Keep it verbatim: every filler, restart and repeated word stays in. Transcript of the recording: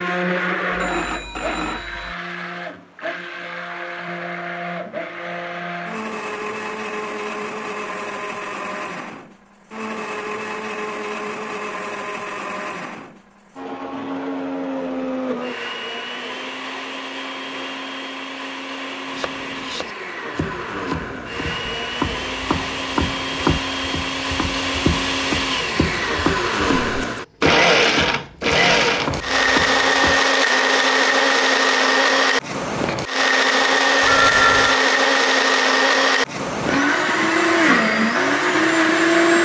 (no speech)